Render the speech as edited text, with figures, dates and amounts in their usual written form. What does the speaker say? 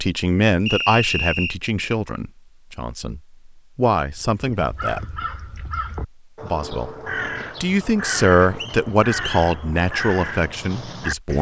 teaching men that I should have in teaching children. Johnson. Why, something about that. Boswell. Do you think, sir, that what is called natural affection is born